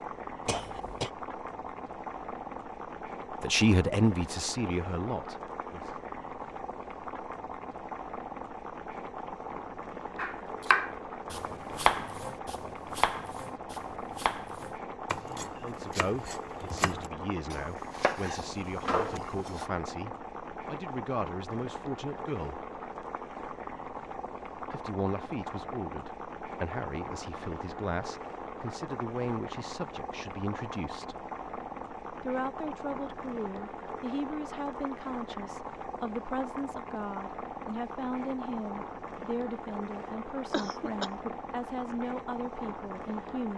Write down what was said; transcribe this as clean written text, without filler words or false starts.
that she had envied Cecilia her lot. Months ago, it seems to be years now, when Cecilia Holt had caught your fancy, I did regard her as the most fortunate girl. 51 Lafitte was ordered, and Harry, as he filled his glass, considered the way in which his subject should be introduced. Throughout their troubled career, the Hebrews have been conscious of the presence of God and have found in him their defender and personal friend, as has no other people in human